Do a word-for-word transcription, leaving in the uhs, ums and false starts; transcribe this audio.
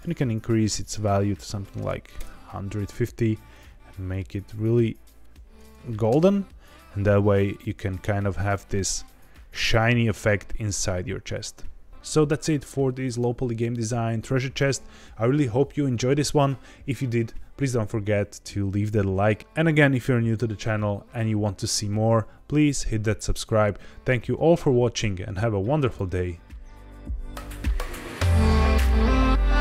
and you can increase its value to something like one hundred fifty and make it really golden, and that way you can kind of have this shiny effect inside your chest. So that's it for this low poly game design treasure chest. I really hope you enjoyed this one. If you did, please don't forget to leave that like, and again, if you're new to the channel and you want to see more, please hit that subscribe. Thank you all for watching and have a wonderful day.